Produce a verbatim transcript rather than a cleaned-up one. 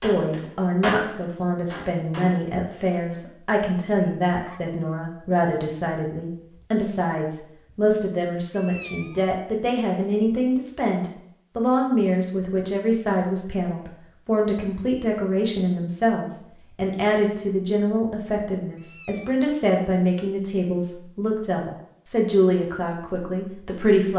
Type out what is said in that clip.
"Boys are not so fond of spending money at fairs, I can tell you that," said Nora, rather decidedly; "and besides, most of them are so much in debt that they haven't anything to spend." The long mirrors, with which every side was panelled, formed a complete decoration in themselves, and added to the general effectiveness, as Brenda said, by making the tables look double. "Yes," said Julia Cloud quickly, "the pretty flat